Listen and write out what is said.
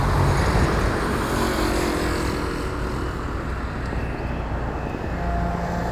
(no speech)